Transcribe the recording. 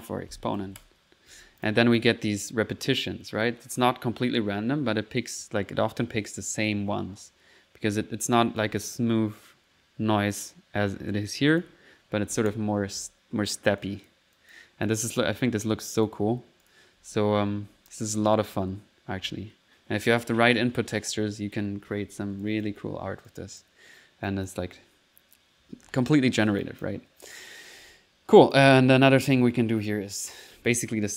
for exponent. And then we get these repetitions, right? It's not completely random, but it often picks the same ones, because it's not like a smooth noise as it is here, but it's sort of more steppy. And this is, I think this looks so cool. So this is a lot of fun, actually. And if you have the right input textures, you can create some really cool art with this. And it's like completely generative, right? Cool. And another thing we can do here is basically the